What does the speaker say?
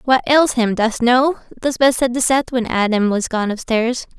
"What ails him, dost know?" Lisbeth said to Seth when Adam was gone upstairs.